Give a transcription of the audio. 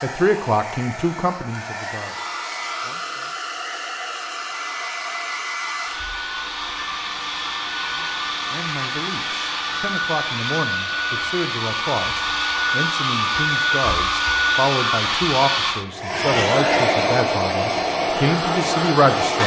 At 3 o'clock came 2 companies of the guard. And my valise. 10 o'clock in the morning, the Sieur de la Crosse, ensign in the King's Guards, followed by 2 officers and several archers of that body, came to the city registrar